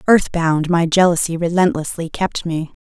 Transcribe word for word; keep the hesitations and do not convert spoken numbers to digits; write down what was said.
Earthbound, my jealousy relentlessly kept me.